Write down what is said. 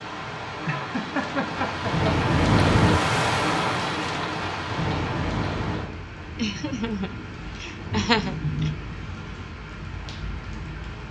(no speech)